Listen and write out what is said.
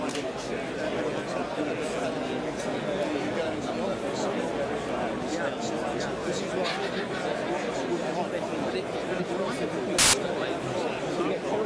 (no speech)